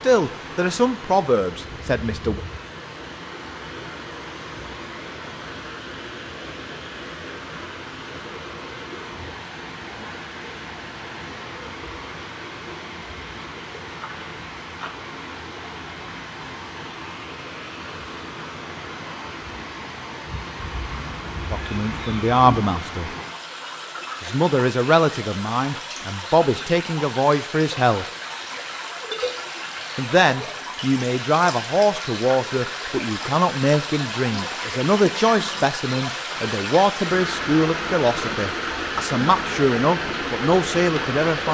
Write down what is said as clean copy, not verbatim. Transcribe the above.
Still, there are some proverbs, said Mr. Document from the harbour master. His mother is a relative of mine, and Bob is taking a voyage for his health. And then you may drive a horse to water, but you cannot make him drink, as another choice specimen of the Waterbury school of philosophy. That's a map sure enough, but no sailor could ever find